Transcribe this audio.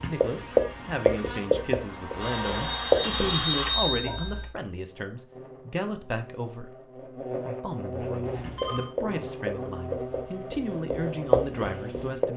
Nicholas, having exchanged kisses with the landowner, including he was already on the friendliest terms, galloped back over abominable roads in the brightest frame of mind, continually urging on the drivers so as to